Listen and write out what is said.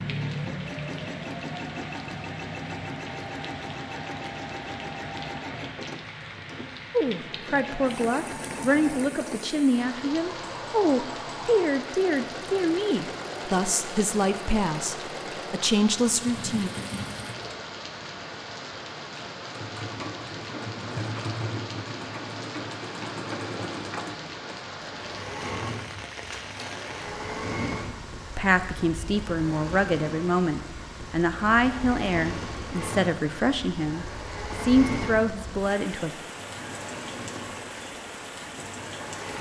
"Oh!" cried poor Gluck, running to look up the chimney after him. "Oh, dear, dear, dear me!" Thus his life passed, a changeless routine. The path became steeper and more rugged every moment, and the high hill air, instead of refreshing him, seemed to throw his blood into a